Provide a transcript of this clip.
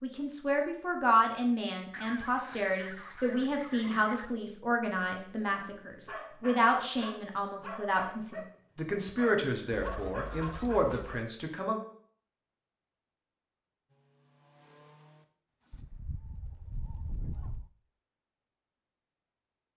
We can swear before God and man and posterity that we have seen how the police organized the massacres, without shame and almost without concealment. The conspirators, therefore, implored the prince to come up.